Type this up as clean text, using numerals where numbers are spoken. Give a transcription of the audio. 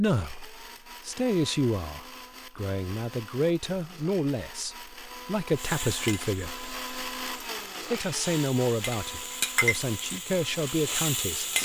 No, stay as you are, growing neither greater nor less, like a tapestry figure. Let us say no more about it, for Sanchica shall be a countess,